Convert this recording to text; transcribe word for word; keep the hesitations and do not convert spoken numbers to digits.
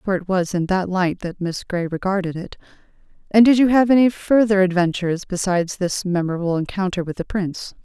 for it was in that light that Miss Grey regarded it. "And did you have any further adventures besides this memorable encounter with the prince?"